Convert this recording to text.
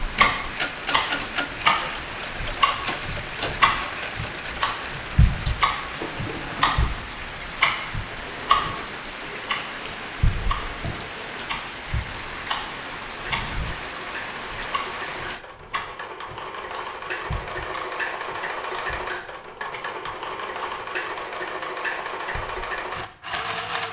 (no speech)